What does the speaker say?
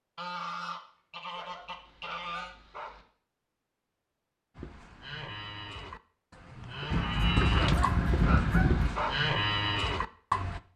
(no speech)